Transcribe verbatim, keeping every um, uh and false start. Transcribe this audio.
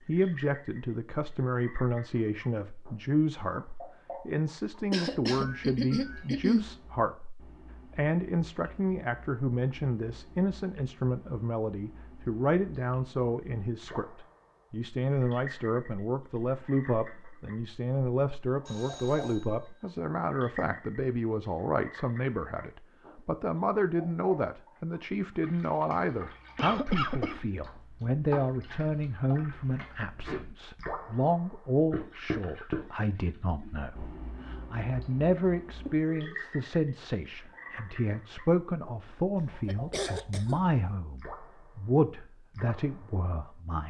He objected to the customary pronunciation of Jew's harp, insisting that the word should be juice harp, and instructing the actor who mentioned this innocent instrument of melody to write it down so in his script. You stand in the right stirrup and work the left loop up, then you stand in the left stirrup and work the right loop up. As a matter of fact, the baby was all right. Some neighbor had it. But the mother didn't know that, and the chief didn't know it either. How people feel when they are returning home from an absence, long or short, I did not know. I had never experienced the sensation, and he had spoken of Thornfield as my home. Would that it were mine.